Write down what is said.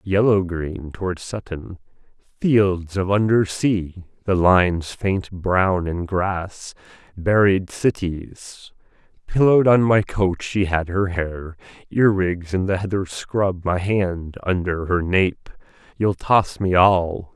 yellow-green towards Sutton, fields of undersea, the lines faint brown in grass, buried cities. Pillowed on my coach she had her hair, earwigs in the heather scrub, my hand under her nape. You'll toss me all,